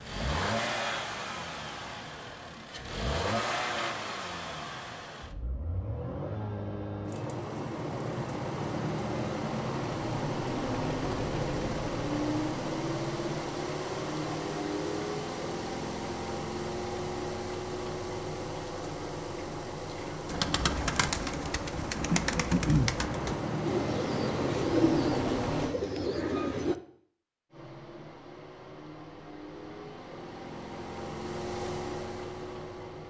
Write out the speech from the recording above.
(no speech)